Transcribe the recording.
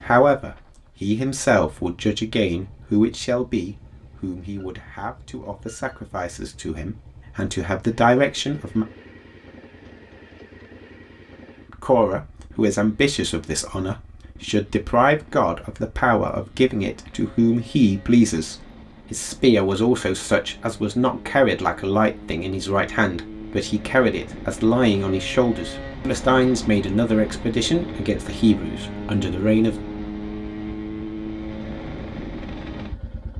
However, he himself will judge again who it shall be whom he would have to offer sacrifices to him, and to have the direction of Korah, who is ambitious of this honour, should deprive God of the power of giving it to whom he pleases. His spear was also such as was not carried like a light thing in his right hand, but he carried it as lying on his shoulders. The Philistines made another expedition against the Hebrews under the reign of